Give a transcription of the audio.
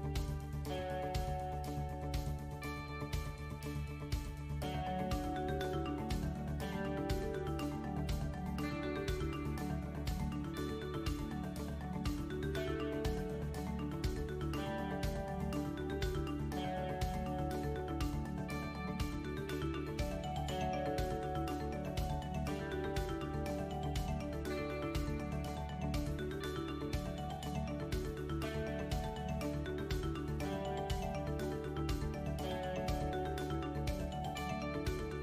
(no speech)